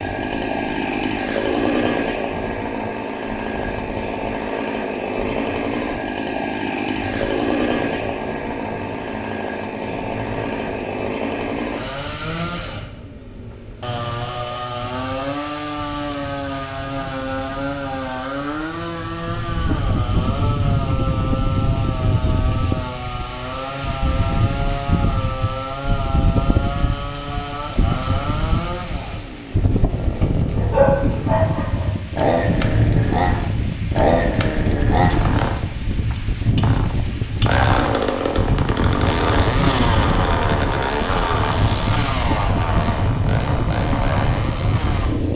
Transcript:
(no speech)